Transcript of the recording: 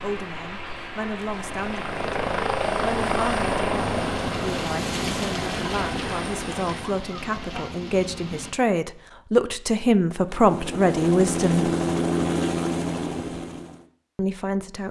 older men of long standing with him, men of manhood together, realised in terms of the land while his was all floating capital engaged in his trade, looked to him for prompt, ready wisdom. And he finds it out